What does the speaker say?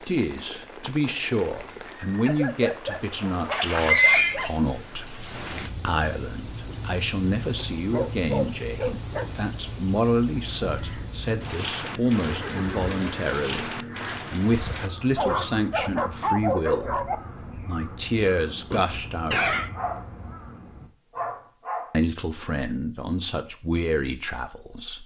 It is, to be sure, and when you get to Bitternut Lodge, Connaught, Ireland, I shall never see you again, Jane. That's morally certain. Said this almost involuntarily, and with as little sanction of free will. My tears gushed out. My little friend on such weary travels.